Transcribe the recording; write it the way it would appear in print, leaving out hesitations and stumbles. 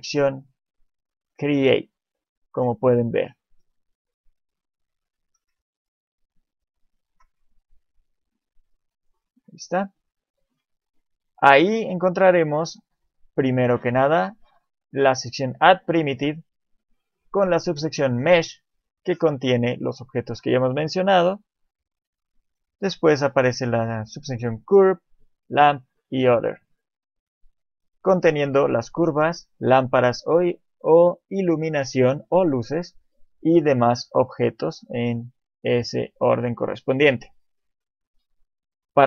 sección Create, como pueden ver. Ahí está. Ahí encontraremos, primero que nada, la sección Add Primitive con la subsección Mesh, que contiene los objetos que ya hemos mencionado. Después aparece la subsección Curve, Lamp y Other, conteniendo las curvas, lámparas o iluminación o luces y demás objetos en ese orden correspondiente.